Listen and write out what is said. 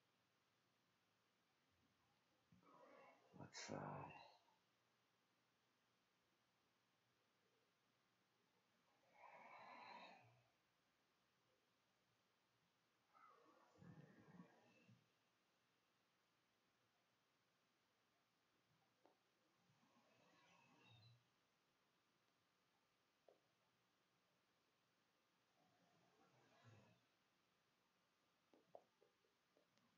Let's